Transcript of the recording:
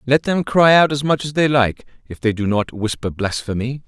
Let them cry out as much as they like, if they do not whisper blasphemy.